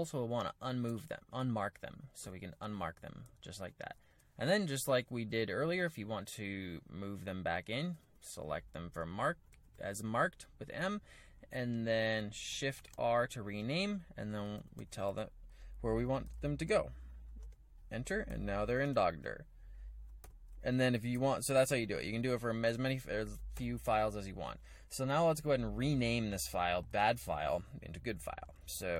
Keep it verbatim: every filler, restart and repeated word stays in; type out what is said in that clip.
Also want to unmove them, unmark them, so we can unmark them just like that. And then just like we did earlier, if you want to move them back in, select them from mark as marked with M, and then Shift R to rename, and then we tell them where we want them to go. Enter, and now they're in Dogger. And then if you want, so that's how you do it. You can do it for as many, as few files as you want. So now let's go ahead and rename this file, bad file, into good file. So